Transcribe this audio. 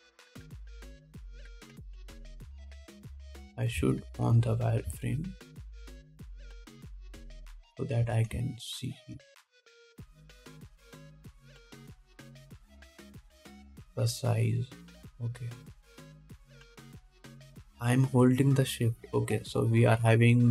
I should on the wireframe so that I can see. The size. Okay, I'm holding the shift. Okay, so we are having